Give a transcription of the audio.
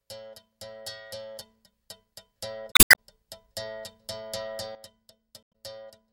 (no speech)